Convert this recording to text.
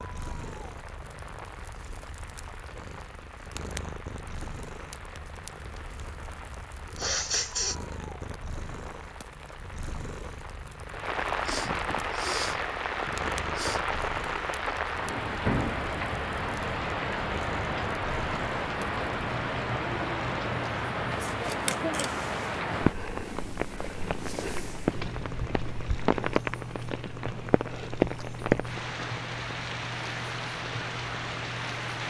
(no speech)